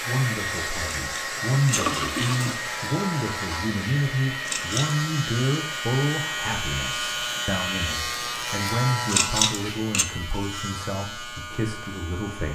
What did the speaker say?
wonderful party, wonderful food, wonderful unanimity, wonderful happiness down in it. And when he had found a little and composed himself, he kissed the little face.